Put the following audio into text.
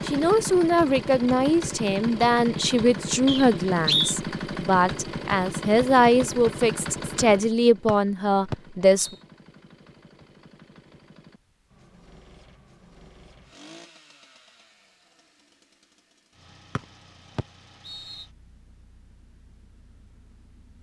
She no sooner recognized him than she withdrew her glance. But as his eyes were fixed steadily upon her, this